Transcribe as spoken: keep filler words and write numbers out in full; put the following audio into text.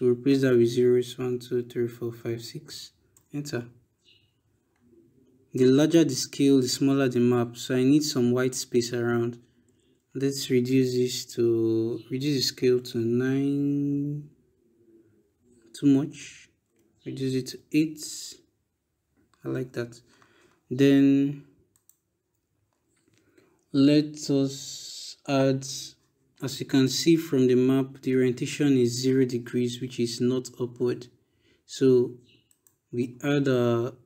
to replace that with zeros one, two, three, four, five, six. Enter. The larger the scale, the smaller the map, so I need some white space around. Let's reduce this to reduce the scale to nine. Too much. Reduce it to eight. I like that. Then let us add, as you can see from the map, the orientation is zero degrees, which is not upward. So we add a